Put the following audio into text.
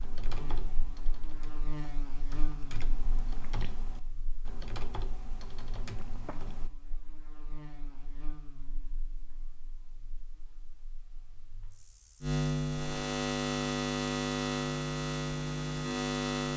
(no speech)